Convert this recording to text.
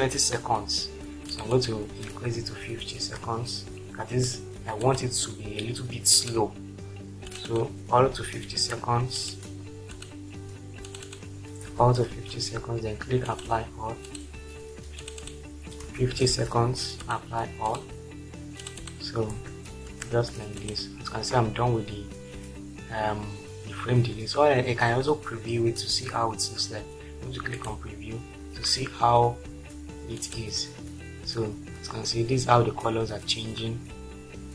20 seconds. So I'm going to increase it to 50 seconds. That is, I want it to be a little bit slow. So all to 50 seconds. All to 50 seconds, then click apply all. 50 seconds, apply all. So just like this, you can see I'm done with the frame delay. So I can also preview it to see how it looks like. I'm going to click on preview to see how it is. So as you can see, this is how the colors are changing